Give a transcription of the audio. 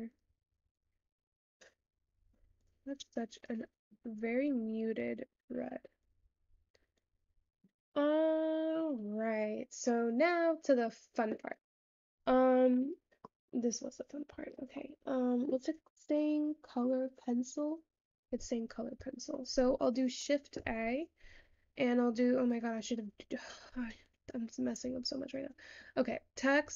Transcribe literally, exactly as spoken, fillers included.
That's such a very muted red. All right, so now to the fun part. Um, this was the fun part. Okay. Um, what's it saying? Color pencil. It's saying color pencil. So I'll do Shift A, and I'll do. Oh my God, I should have. I'm messing up so much right now. Okay, text.